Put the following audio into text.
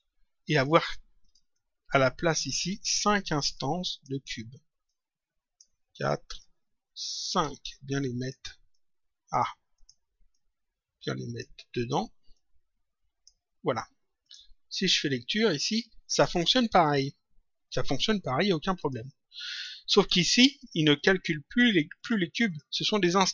et avoir à la place ici 5 instances de cubes. 4, 5, bien les mettre. Bien les mettre dedans. Voilà. Si je fais lecture ici, ça fonctionne pareil. Ça fonctionne pareil, aucun problème. Sauf qu'ici, il ne calcule plus les cubes, ce sont des instances.